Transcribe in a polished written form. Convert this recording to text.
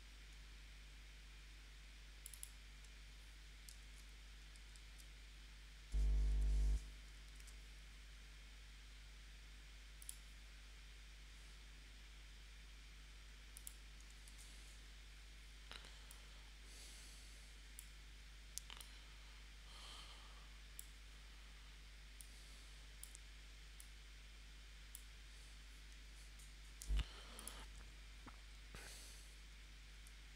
(no speech)